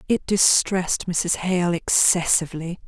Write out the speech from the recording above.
It distressed Mrs. Hale excessively.